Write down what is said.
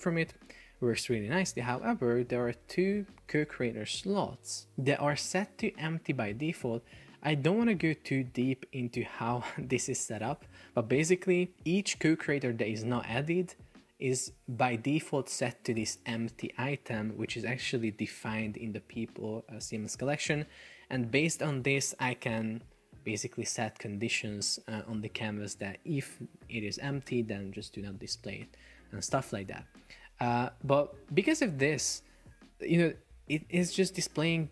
from it. Works really nicely. However, there are 2 co-creator slots that are set to empty by default. I don't want to go too deep into how this is set up, but basically each co-creator that is not added is by default set to this empty item, which is actually defined in the people CMS collection. And based on this, I can basically set conditions on the canvas that if it is empty, then just do not display it and stuff like that. But because of this, you know, it is just displaying